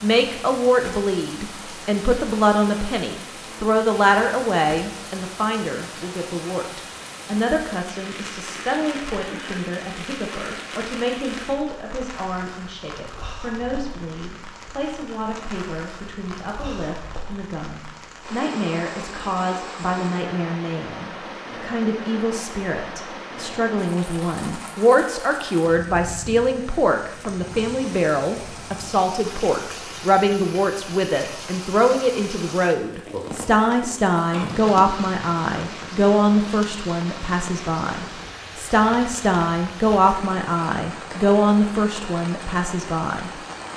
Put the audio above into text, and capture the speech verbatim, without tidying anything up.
Make a wart bleed and put the blood on the penny. Throw the latter away and the finder will get the wart. Another custom is to steadily point the finger at the hiccuper, or to make him hold up his arm and shake it. For nosebleed, place a wad of paper between the upper lip and the gum. Nightmare is caused by the nightmare man, a kind of evil spirit, struggling with one. Warts are cured by stealing pork from the family barrel of salted pork, rubbing the warts with it, and throwing it into the road. Sty, sty, go off my eye, go on the first one that passes by. Sty, sty, go off my eye, go on the first one that passes by.